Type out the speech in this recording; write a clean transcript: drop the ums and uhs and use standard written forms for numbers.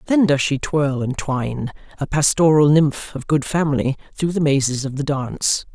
Then does she twirl and twine, a pastoral nymph of good family, through the mazes of the dance.